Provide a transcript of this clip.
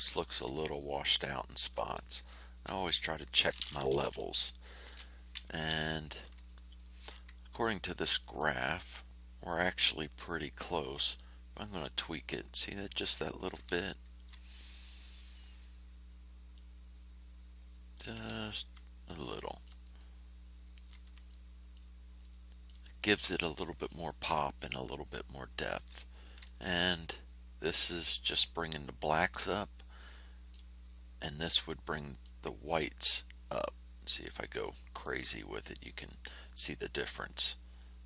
This looks a little washed out in spots. I always try to check my levels. And according to this graph, we're actually pretty close. I'm going to tweak it. See that, just that little bit? Just a little. It gives it a little bit more pop and a little bit more depth. And this is just bringing the blacks up, and this would bring the whites up. See, if I go crazy with it, you can see the difference.